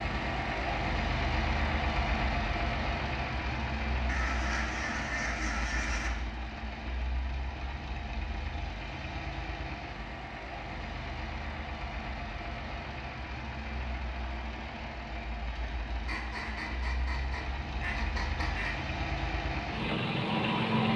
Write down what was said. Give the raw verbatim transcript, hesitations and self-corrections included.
(no speech)